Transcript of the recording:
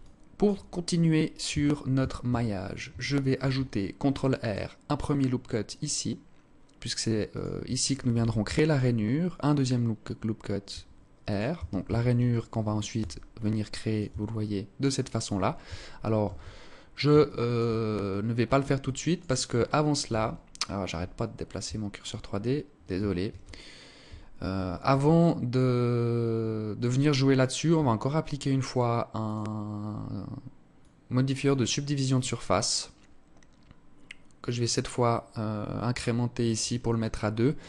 Pour continuer sur notre maillage, je vais ajouter CTRL-R, un premier loop cut ici, puisque c'est ici que nous viendrons créer la rainure, un deuxième loop cut R, donc la rainure qu'on va ensuite venir créer, vous le voyez, de cette façon-là. Alors, je ne vais pas le faire tout de suite, parce que avant cela, j'arrête pas de déplacer mon curseur 3D, désolé. Avant de venir jouer là-dessus, on va encore appliquer une fois un modifieur de subdivision de surface que je vais cette fois incrémenter ici pour le mettre à 2.